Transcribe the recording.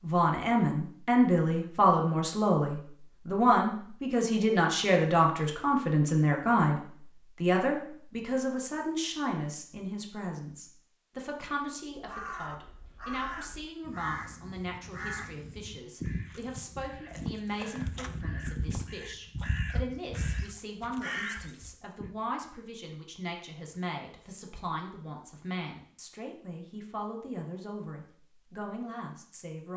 Van Emmon and Billy followed more slowly, the one because he did not share the doctor's confidence in their guide, the other because of a sudden shyness in his presence. The fecundity of the cod. In our preceding remarks on the natural history of fishes, we have spoken of the amazing fruitfulness of this fish, but in this we see one more instance of the wise provision which nature has made for supplying the wants of man. Straightway he followed the others over it, going last save